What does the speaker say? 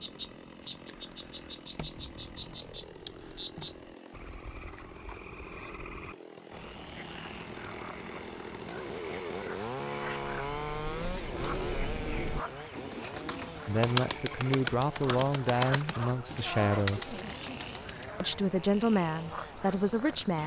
Then let the canoe drop along down amongst the shadows. With a gentle man, that was a rich man.